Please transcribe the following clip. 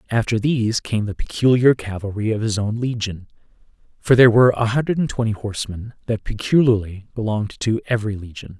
After these came the peculiar cavalry of his own legion. For there were 120 horsemen that peculiarly belonged to every legion.